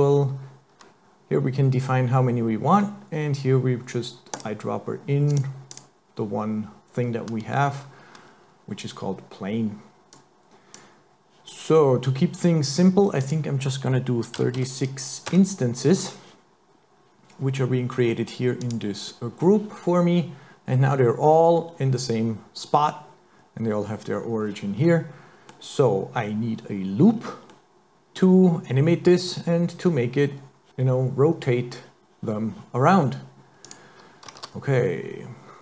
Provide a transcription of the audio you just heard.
Here we can define how many we want, and here we just eyedropper in the one thing that we have, which is called plane. So to keep things simple, I think I'm just gonna do 36 instances, which are being created here in this group for me. And now they're all in the same spot and they all have their origin here. So I need a loop to animate this and to make it, rotate them around. Okay,